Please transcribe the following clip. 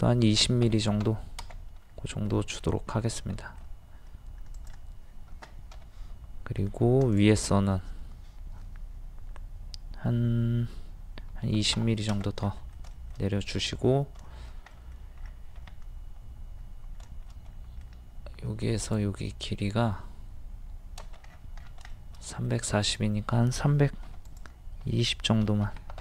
또 한 20mm 정도, 그 정도 주도록 하겠습니다. 그리고 위에서는 한 20mm 정도 더 내려주시고, 여기에서 여기 길이가 340이니까 한 320 정도만